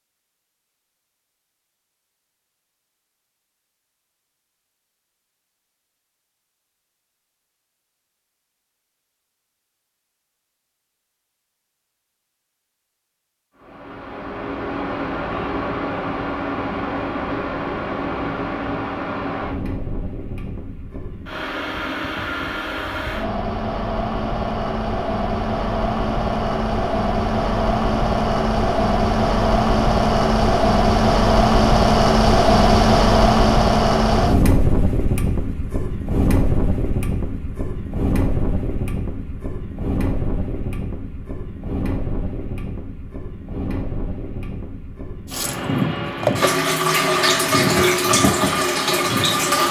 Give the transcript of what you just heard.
(no speech)